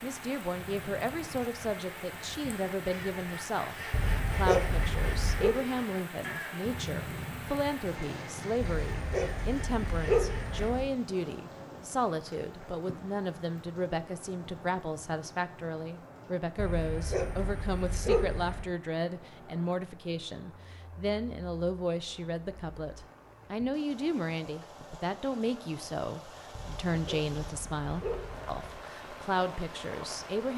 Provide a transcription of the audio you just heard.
Miss Dearborn gave her every sort of subject that she had ever been given herself. Cloud pictures, Abraham Lincoln, nature, philanthropy, slavery, intemperance, joy and duty, solitude, but with none of them did Rebecca seem to grapple satisfactorily. Rebecca rose, overcome with secret laughter, dread, and mortification. Then, in a low voice, she read the couplet. "I know you do, Mirandy, but that don't make you so," returned Jane with a smile. Cloud pictures, Abraham